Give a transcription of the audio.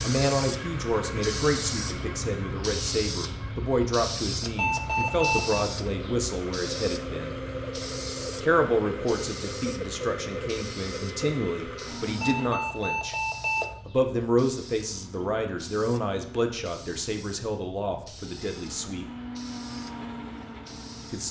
A man on a huge horse made a great sweep at Dick's head with a red saber. The boy dropped to his knees and felt the broad blade whistle where his head had been. Terrible reports of defeat and destruction came to him continually, but he did not flinch. Above them rose the faces of the riders, their own eyes bloodshot, their sabers held aloft for the deadly sweep.